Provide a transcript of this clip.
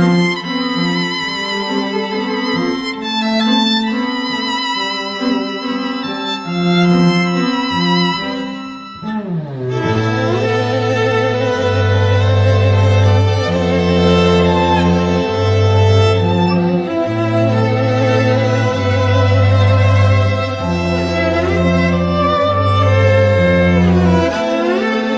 (no speech)